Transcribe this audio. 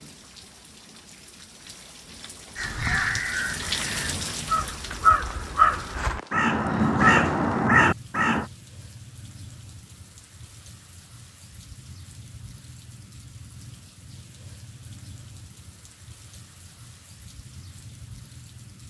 (no speech)